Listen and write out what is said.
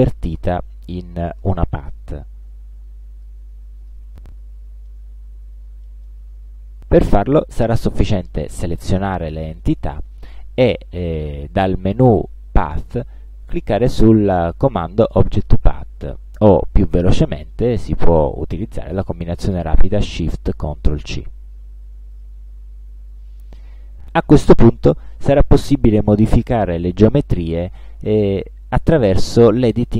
convertita in una path. Per farlo sarà sufficiente selezionare le entità e dal menu Path cliccare sul comando Object to Path, o più velocemente si può utilizzare la combinazione rapida Shift-Ctrl-C. A questo punto sarà possibile modificare le geometrie attraverso l'editing